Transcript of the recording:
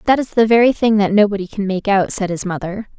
That is the very thing that nobody can make out, said his mother.